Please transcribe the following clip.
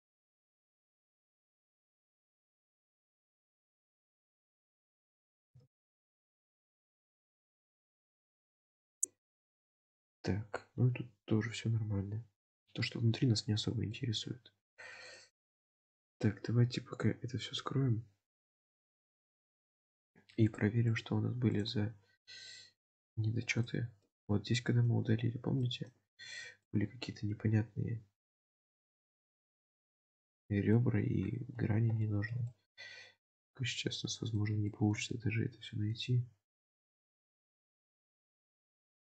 Так, ну тут тоже все нормально. То, что внутри нас не особо интересует. Так, давайте пока это все скроем. И проверим, что у нас были за недочеты. Вот здесь, когда мы удалили, помните, были какие-то непонятные ребра и грани ненужные. Сейчас у нас, возможно, не получится даже это все найти.